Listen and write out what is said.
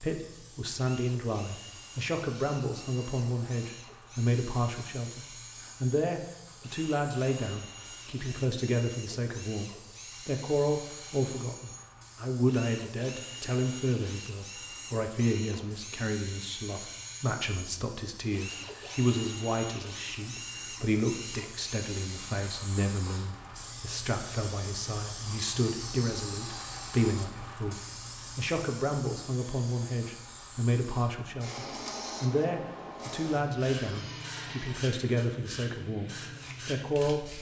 The pit was sandy and dry. A shock of brambles hung upon one hedge and made a partial shelter, and there the two lads lay down, keeping close together for the sake of warmth, their quarrel all forgotten. "I would I had dared to tell him further," he thought, "for I fear he has miscarried in his sloth." Matcham had stopped his tears. He was as white as a sheet, but he looked Dick steadily in the face and never moved. The strap fell by his side, and he stood irresolute, feeling like a fool. A shock of brambles hung upon one hedge and made a partial shelter, and there the two lads lay down, keeping close together for the sake of warmth, their quarrel